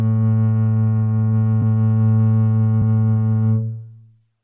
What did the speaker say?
(no speech)